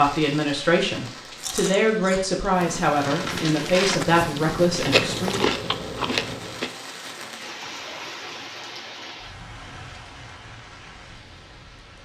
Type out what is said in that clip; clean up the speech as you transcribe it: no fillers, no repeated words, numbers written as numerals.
the administration. To their great surprise, however, in the face of that reckless and extreme...